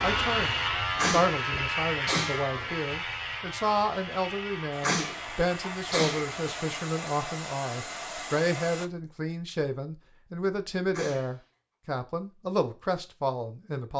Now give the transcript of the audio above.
I turned, startled in the silence of the wide field, and saw an elderly man, bent in the shoulders as fishermen often are, gray-headed and clean-shaven, and with a timid air. Kaplan, a little crestfallen and apologetic,